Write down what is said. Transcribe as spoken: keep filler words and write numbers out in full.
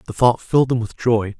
The thought filled them with joy,